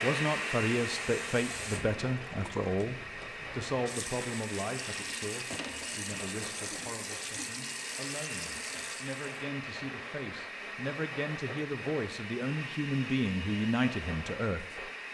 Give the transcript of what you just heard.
Was not Faria's fate the better, after all? To solve the problem of life at its source, we never risked the horrible suffering, alone, never again to see the face, never again to hear the voice of the only human being who united him to Earth.